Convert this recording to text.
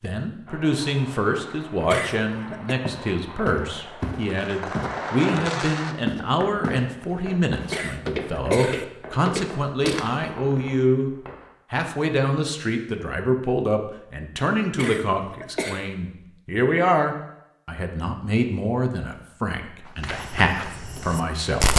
Then, producing first his watch and next his purse, he added, "We have been an hour and 40 minutes, my good fellow. Consequently, I owe you—" Halfway down the street, the driver pulled up and, turning to Lecoq, exclaimed, "Here we are." I had not made more than 1.5 francs for myself.